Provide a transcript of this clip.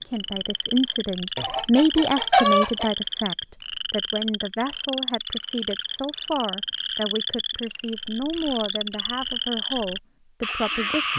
significant by this incident may be estimated by the fact that when the vessel had proceeded so far that we could perceive no more than the half of her hull, the proposition